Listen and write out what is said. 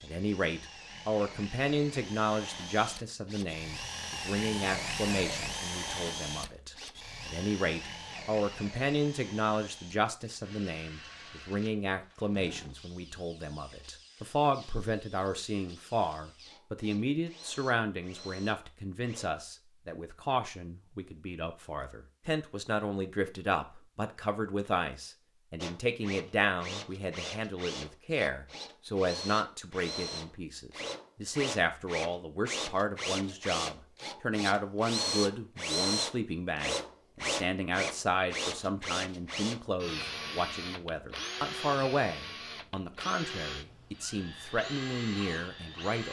At any rate, our companions acknowledged the justice of the name with ringing acclamation when we told them of it. At any rate, our companions acknowledged the justice of the name with ringing acclamations when we told them of it. The fog prevented our seeing far, but the immediate surroundings were enough to convince us that with caution we could beat up farther. The tent was not only drifted up, but covered with ice, and in taking it down we had to handle it with care, so as not to break it in pieces. This is, after all, the worst part of one's job, turning out of one's good, warm sleeping bag, and standing outside for some time in thin clothes, watching the weather. Not far away, on the contrary, it seemed threateningly near and right